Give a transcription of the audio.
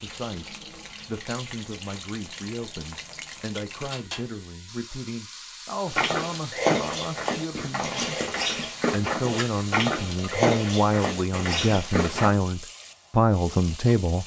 sight, the fountains of my grief reopened, and I cried bitterly, repeating, "Oh, Mama, Mama, dear Mama," and so went on weeping and calling wildly on the deaf and the silent. Files on the table